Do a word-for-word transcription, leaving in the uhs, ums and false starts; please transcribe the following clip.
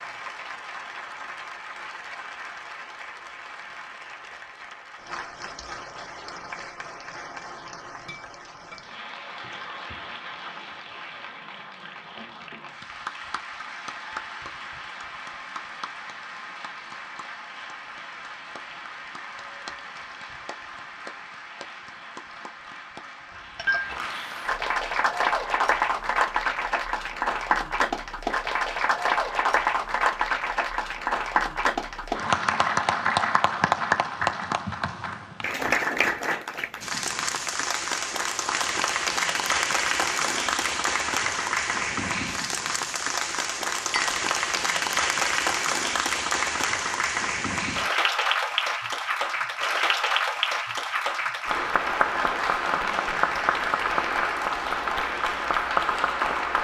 (no speech)